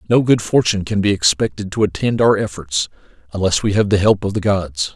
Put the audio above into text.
No good fortune can be expected to attend our efforts unless we have the help of the gods.